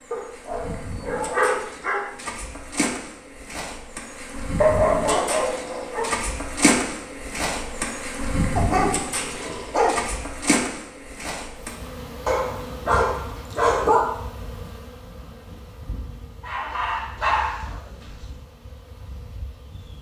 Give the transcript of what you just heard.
(no speech)